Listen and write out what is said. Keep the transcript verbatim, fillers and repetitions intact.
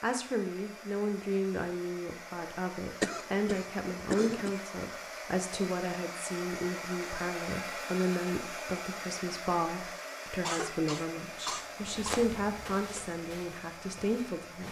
As for me, no one dreamed I knew aught of it, and I kept my own counsel as to what I had seen in the blue parlour on the night of the Christmas ball with her husband over much, for she seemed half condescending and half disdainful to him.